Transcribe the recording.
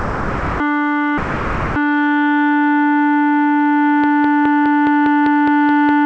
(no speech)